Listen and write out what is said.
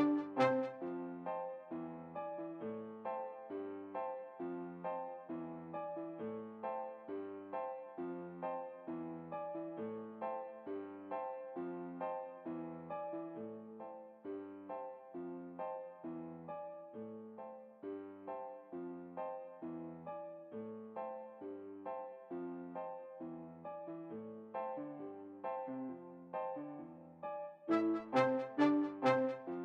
(no speech)